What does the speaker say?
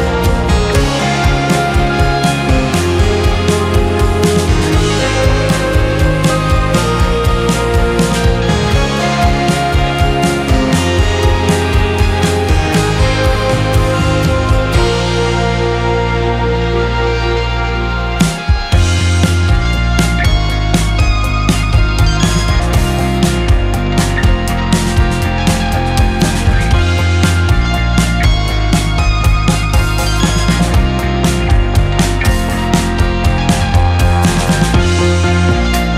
(no speech)